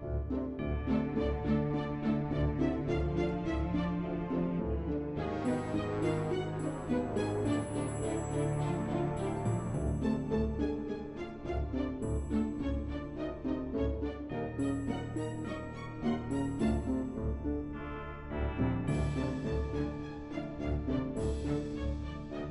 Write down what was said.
(no speech)